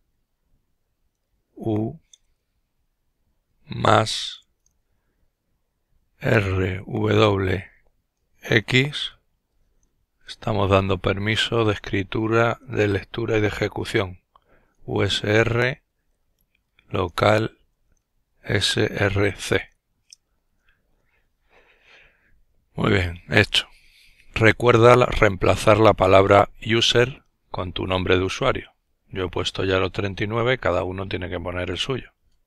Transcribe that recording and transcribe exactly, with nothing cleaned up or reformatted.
U más R W X. Estamos dando permiso de escritura, de lectura y de ejecución. U S R local S R C. Muy bien, hecho. Recuerda reemplazar la palabra user con tu nombre de usuario. Yo he puesto ya los treinta y nueve, cada uno tiene que poner el suyo.